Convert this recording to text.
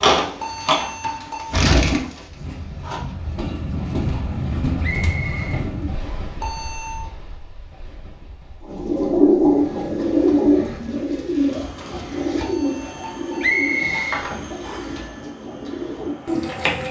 (no speech)